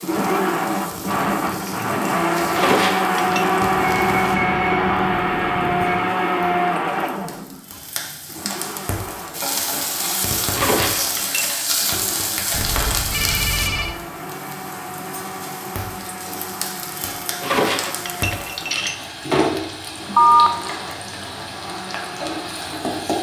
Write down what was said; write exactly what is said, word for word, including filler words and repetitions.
(no speech)